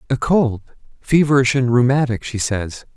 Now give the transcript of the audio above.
A cold, feverish and rheumatic, she says.